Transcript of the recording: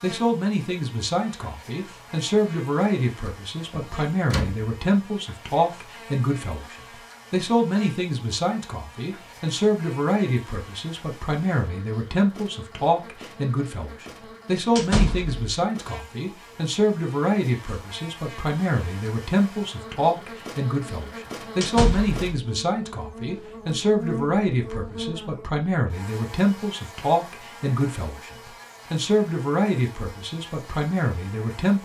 They sold many things besides coffee and served a variety of purposes, but primarily they were temples of talk and good fellowship. They sold many things besides coffee and served a variety of purposes, but primarily they were temples of talk and good fellowship. They sold many things besides coffee and served a variety of purposes, but primarily they were temples of talk and good fellowship. They sold many things besides coffee and served a variety of purposes, but primarily they were temples of talk and good fellowship. And served a variety of purposes, but primarily they were temples